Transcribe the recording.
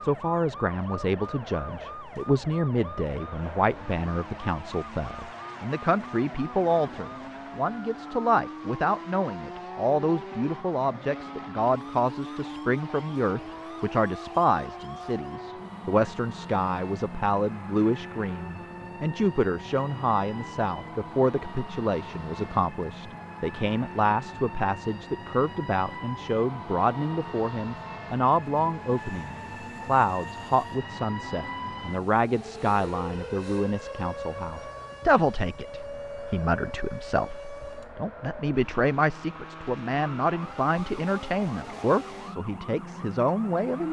So far as Graham was able to judge, it was near midday when the white banner of the council fell. In the country, people alter. One gets to life, without knowing it, all those beautiful objects that God causes to spring from the earth, which are despised in cities. The western sky was a pallid bluish-green, and Jupiter shone high in the south before the capitulation was accomplished. They came at last to a passage that curved about and showed, broadening before him, an oblong opening, clouds hot with sunset, and the ragged skyline of the ruinous council house. "Devil take it," he muttered to himself. "Don't let me betray my secrets to a man not inclined to entertain them." Or so he takes his own way of